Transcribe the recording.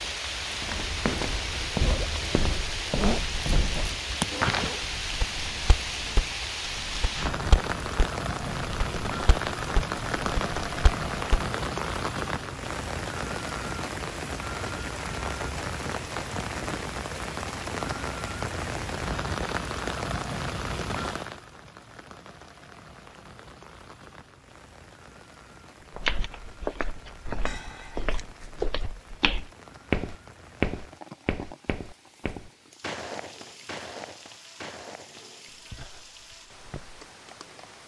(no speech)